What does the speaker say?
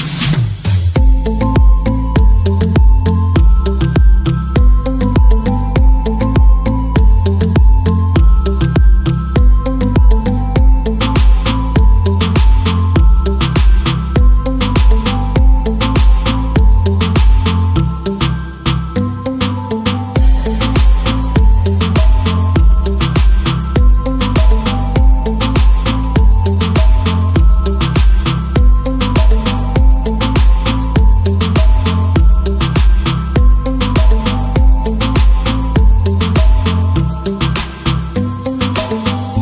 (no speech)